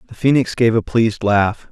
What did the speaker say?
The phoenix gave a pleased laugh.